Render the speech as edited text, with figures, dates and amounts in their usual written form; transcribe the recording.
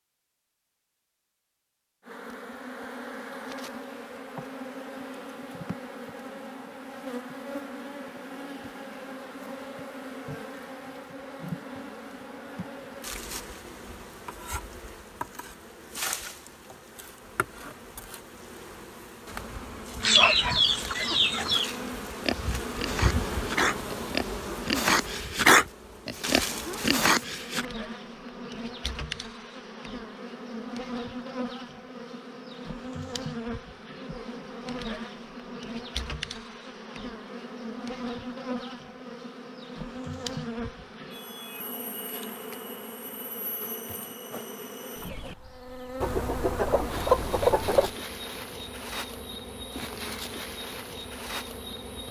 (no speech)